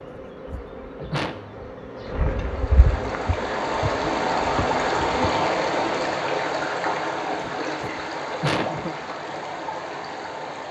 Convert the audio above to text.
(no speech)